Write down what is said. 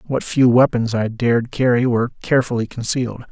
What few weapons I dared carry were carefully concealed.